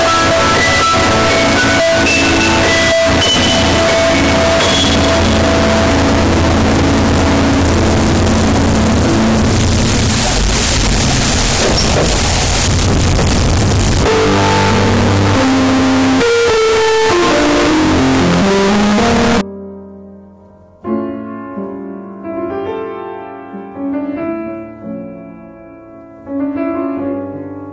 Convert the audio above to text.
(no speech)